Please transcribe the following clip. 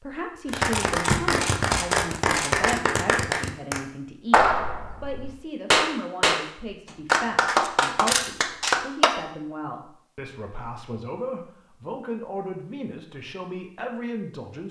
Perhaps you should have been punished by using the bed if everybody had anything to eat. But you see, the farmer wanted his pigs to be fat and healthy, so he fed them well. This repast was over. Vulcan ordered Venus to show me every indulgence